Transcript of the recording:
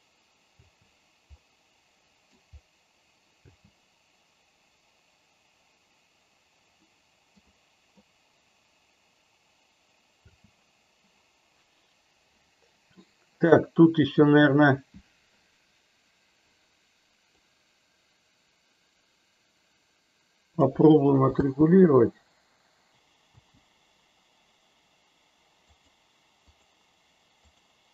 Так, тут еще, наверное, попробуем отрегулировать.